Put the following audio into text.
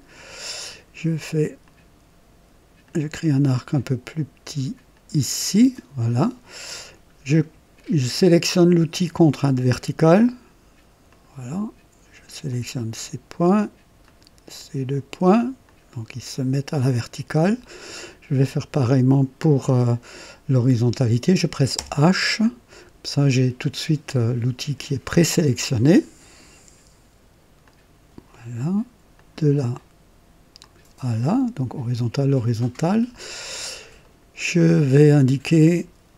Je crée un arc un peu plus petit ici, voilà. Je sélectionne l'outil contrainte verticale, voilà. Je sélectionne ces points, ces deux points, donc ils se mettent à la verticale. Je vais faire pareillement pour l'horizontalité, je presse H, comme ça j'ai tout de suite l'outil qui est présélectionné. Voilà, de là à là, donc horizontal, horizontal. Je vais indiquer